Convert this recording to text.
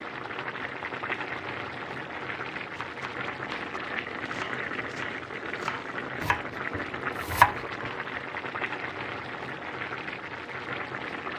(no speech)